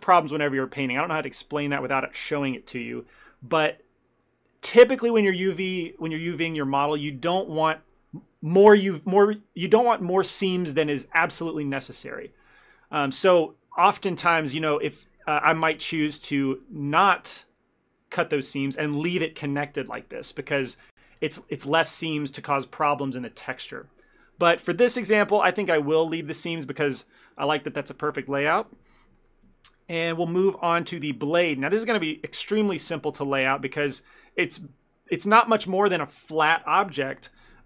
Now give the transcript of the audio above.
problems whenever you're painting. I don't know how to explain that without it showing it to you, but typically when you're UVing your model, you don't want more seams than is absolutely necessary. So oftentimes, if I might choose to not cut those seams and leave it connected like this, because it's less seams to cause problems in the texture. But for this example, I think I will leave the seams because I like that that's a perfect layout. And we'll move on to the blade. Now this is going to be extremely simple to lay out because it's not much more than a flat object.